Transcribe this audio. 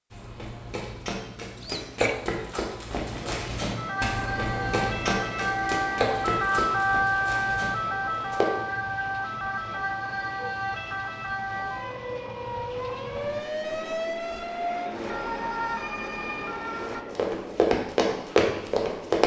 (no speech)